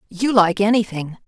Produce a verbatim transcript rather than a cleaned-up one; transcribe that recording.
You like anything.